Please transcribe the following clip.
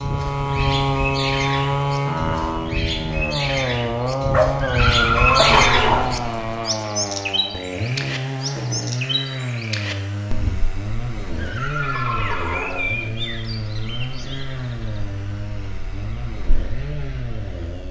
(no speech)